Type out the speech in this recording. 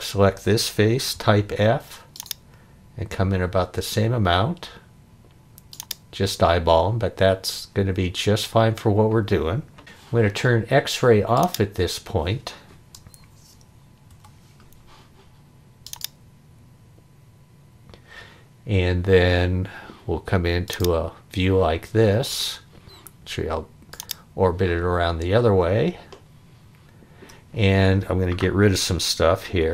select this face, type F, and come in about the same amount. Just eyeball them, but that's going to be just fine for what we're doing. I'm going to turn X-ray off at this point. And then we'll come into a view like this. Actually, I'll orbit it around the other way. And I'm going to get rid of some stuff here.